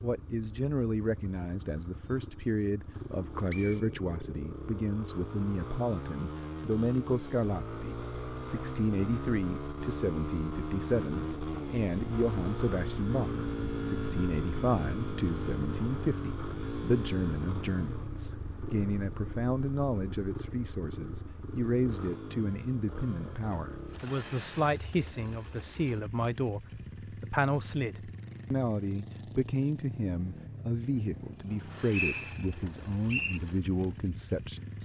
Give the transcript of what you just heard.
What is generally recognized as the first period of clavier virtuosity begins with the Neapolitan Domenico Scarlatti (1683 to 1757) and Johann Sebastian Bach (1685 to 1750), the German of Germans. Gaining a profound knowledge of its resources, he raised it to an independent power. There was the slight hissing of the seal of my door. The panel slid. Personality became to him a vehicle to be freighted with his own individual conceptions.